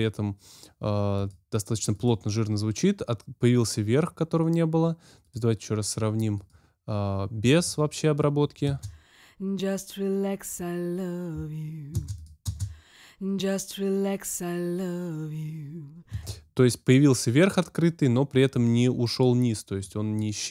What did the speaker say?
при этом достаточно плотно, жирно звучит. Появился верх, которого не было. Давайте еще раз сравним без вообще обработки. Just relax, I love you. Just relax, I love you. То есть появился верх открытый, но при этом не ушел низ, то есть он не исчез.